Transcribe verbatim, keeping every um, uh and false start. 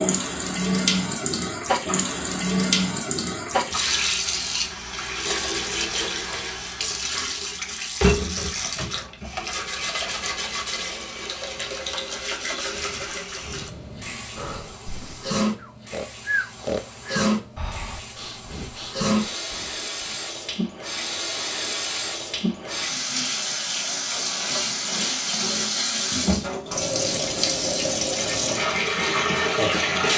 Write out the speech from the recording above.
(no speech)